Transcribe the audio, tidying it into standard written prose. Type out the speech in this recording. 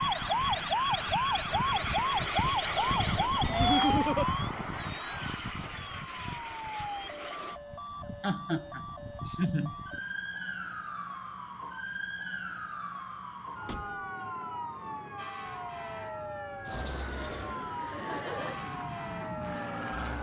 (no speech)